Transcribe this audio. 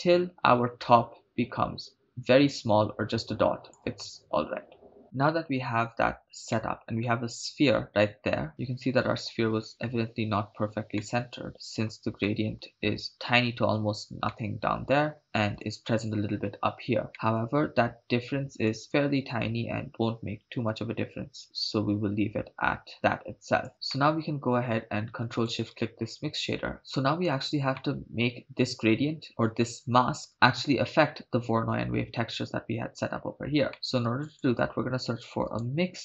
till our top becomes very small or just a dot. It's all right. Now that we have that set up and we have a sphere right there, you can see that our sphere was evidently not perfectly centered since the gradient is tiny to almost nothing down there and is present a little bit up here. However, that difference is fairly tiny and won't make too much of a difference, so we will leave it at that itself. So now we can go ahead and Control-Shift-click this mix shader. So now we actually have to make this gradient or this mask actually affect the Voronoi and wave textures that we had set up over here. So in order to do that, we're going to search for a mix